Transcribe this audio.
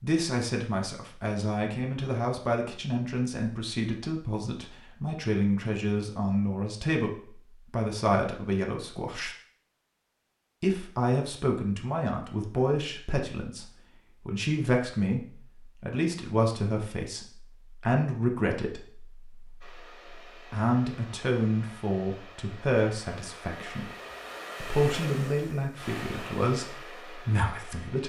This I said to myself as I came into the house by the kitchen entrance and proceeded to deposit my trailing treasures on Nora's table, by the side of a yellow squash. If I have spoken to my aunt with boyish petulance when she vexed me, at least it was to her face, and regretted, and atoned for to her satisfaction. A portion of the ladylike figure it was, now I think of it,